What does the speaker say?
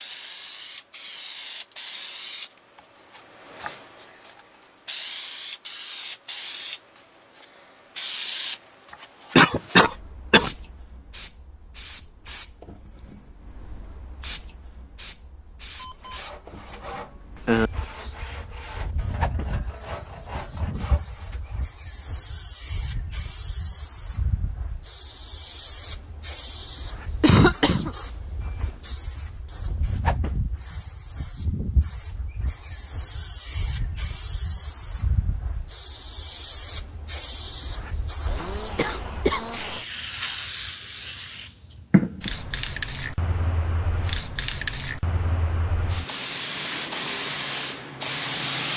(no speech)